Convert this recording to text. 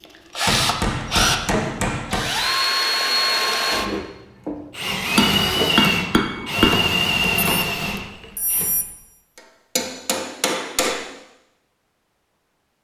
(no speech)